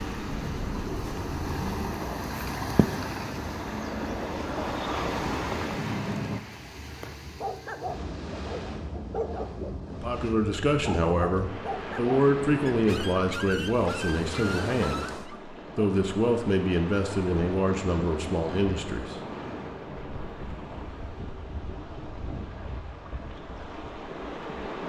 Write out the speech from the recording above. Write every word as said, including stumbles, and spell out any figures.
Popular discussion, however, the word frequently implies great wealth in a single hand, though this wealth may be invested in a large number of small industries.